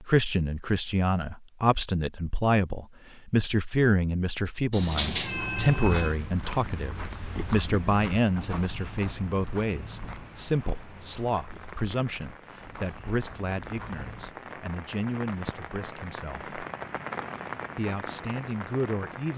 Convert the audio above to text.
Christian and Christiana, obstinate and pliable, Mr. Fearing and Mr. Feeble-mind, temporary and talkative, Mr. By-ends and Mr. Facing both ways, simple, sloth, presumption, that brisk lad Ignorance, and the genuine Mr. Brisk himself. The outstanding good or evil